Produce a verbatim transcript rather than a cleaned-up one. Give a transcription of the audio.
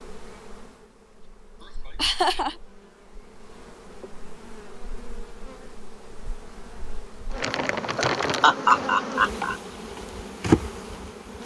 (no speech)